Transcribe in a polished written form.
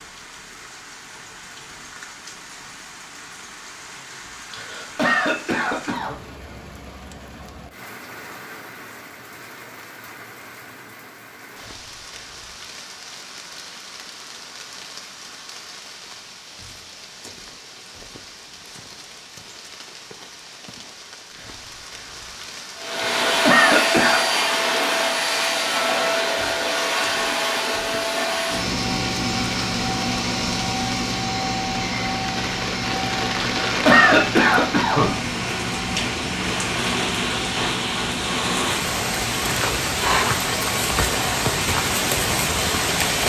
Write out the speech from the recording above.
(no speech)